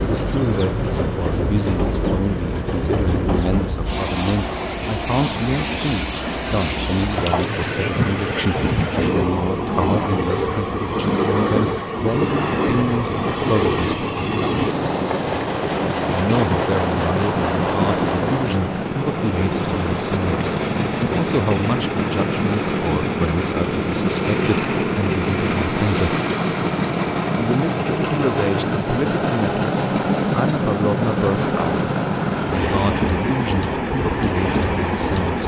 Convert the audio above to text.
It is true that while busy is only considered in the minutes of other men, I can't bear things done for me ready for second conviction. I will not tolerate less contradiction than vulgar opinions of philosophers. I know how very liable we are to delusion in what relates to ourselves, and also how much prejudgments or praise are to be suspected when we really are attentive. In the midst of a conversation on political matters, Anna Pavlovna burst out. We are to delusion in what relates to ourselves,